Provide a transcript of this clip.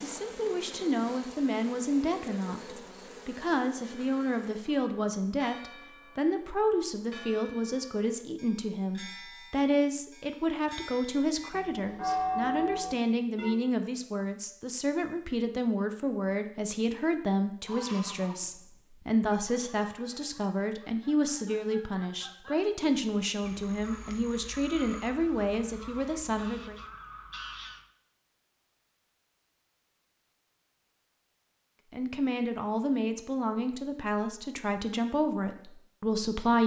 simply wished to know if the man was in debt or not, because if the owner of the field was in debt, then the produce of the field was as good as eaten to him. That is, it would have to go to his creditors. Not understanding the meaning of these words, the servant repeated them word for word as he had heard them to his mistress, and thus his theft was discovered, and he was severely punished. Great attention was shown to him, and he was treated in every way as if he were the son of a great and commanded all the maids belonging to the palace to try to jump over it. "Will supply